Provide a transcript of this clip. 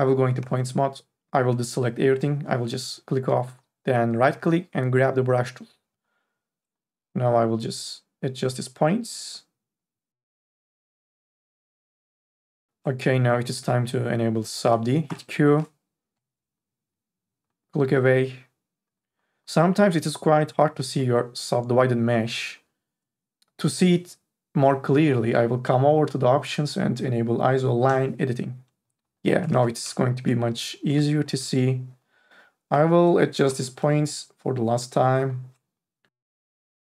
I will go into points mode. I will deselect everything. I will just click off, then right click and grab the brush tool. Now I will just adjust these points. Okay, now it is time to enable sub D. Hit Q. Click away. Sometimes it is quite hard to see your subdivided mesh. To see it more clearly, I will come over to the options and enable ISO line editing. Yeah, now it's going to be much easier to see. I will adjust these points for the last time.